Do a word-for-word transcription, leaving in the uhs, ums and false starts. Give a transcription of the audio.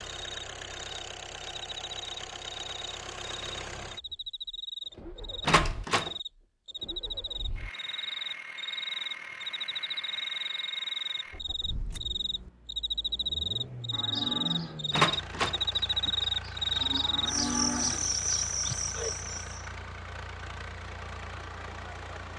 (no speech)